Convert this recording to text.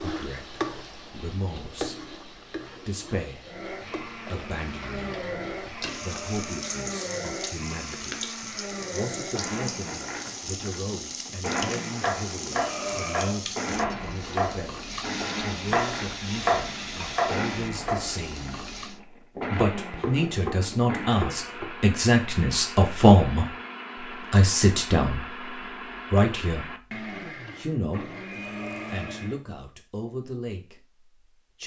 regret, remorse, despair, abandonment, the hopelessness of humanity. Was it the blood which arose and burdened the riverine remote from his revenge? The ways of nature are always the same. But nature does not ask exactness of form. I sit down, right here, and look out over the lake.